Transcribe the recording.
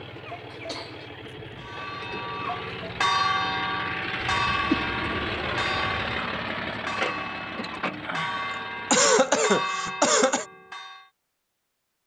(no speech)